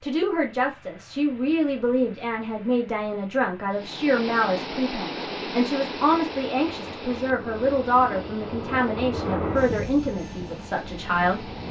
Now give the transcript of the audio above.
To do her justice, she really believed Anne had made Diana drunk out of sheer malice prepense, and she was honestly anxious to preserve her little daughter from the contamination of further intimacy with such a child.